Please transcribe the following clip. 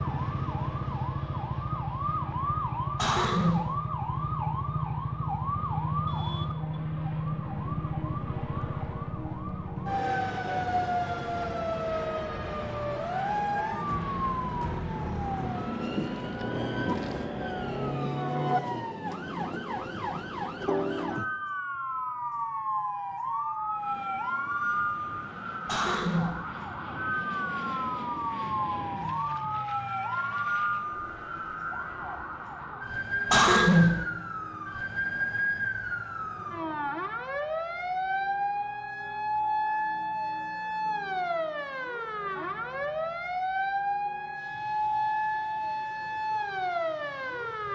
(no speech)